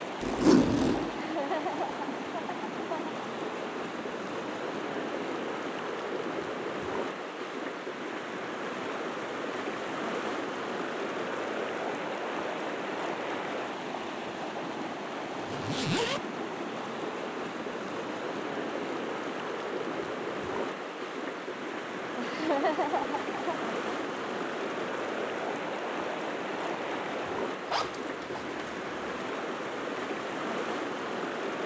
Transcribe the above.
(no speech)